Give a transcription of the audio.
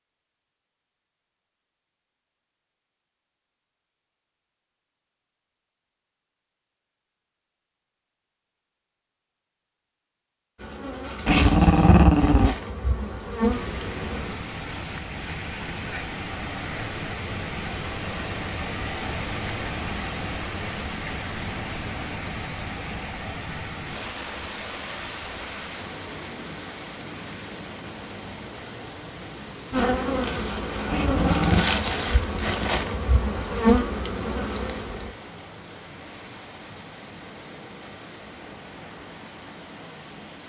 (no speech)